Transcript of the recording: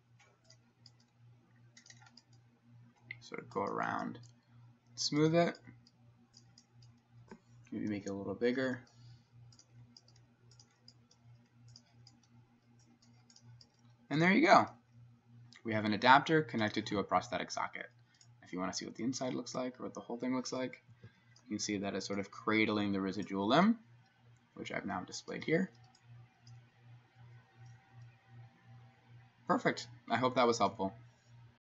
Sort of go around, smooth it, maybe make it a little bigger. And there you go. We have an adapter connected to a prosthetic socket. If you want to see what the inside looks like or what the whole thing looks like, you can see that it's sort of cradling the residual limb, which I've now displayed here. Perfect. I hope that was helpful.